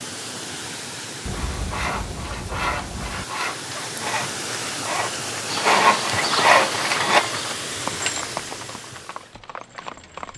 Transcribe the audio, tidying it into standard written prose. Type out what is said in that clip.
(no speech)